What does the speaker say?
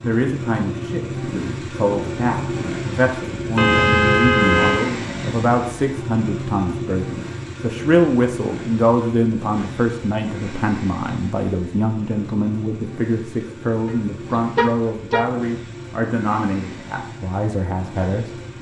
There is a kind of chick called cat, Professor, formed a Norwegian model of about 600 tons burden. The shrill whistle indulged in upon the first night of the pantomime by those young gentlemen with the figure 6 curls in the front row of the gallery are denominated cat flies or hat feathers.